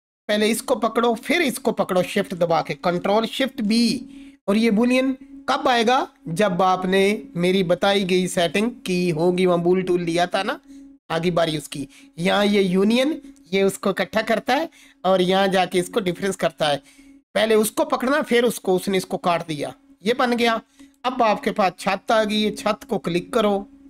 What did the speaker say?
पहले इसको पकड़ो फिर इसको पकड़ो शिफ्ट दबा के, कंट्रोल शिफ्ट बी। और ये बुलियन कब आएगा? जब आपने मेरी बताई गई सेटिंग की होगी, वहाँ बूल टूल लिया था ना, आगे बारी उसकी। यहाँ ये यूनियन, ये उसको इकट्ठा करता है और यहाँ जाके इसको डिफरेंस करता है। पहले उसको पकड़ना फिर उसको, उसने इसको काट दिया, ये बन गया। अब आपके पास छत आ गई है, छत को क्लिक करो,